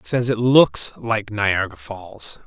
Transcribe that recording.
says it looks like Niagara Falls.